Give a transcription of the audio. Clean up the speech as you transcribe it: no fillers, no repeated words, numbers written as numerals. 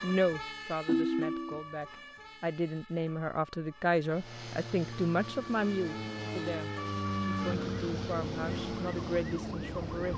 No, Father de Smet called back. I didn't name her after the Kaiser. I think too much of my mule. So there, he pointed to a farmhouse, not a great distance from the river.